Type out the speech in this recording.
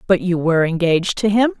But you were engaged to him?